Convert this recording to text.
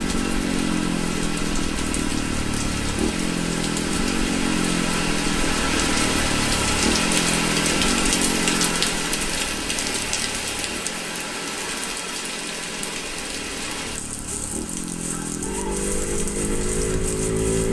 (no speech)